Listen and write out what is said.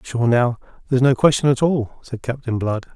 "Sure now, there's no question at all," said Captain Blood.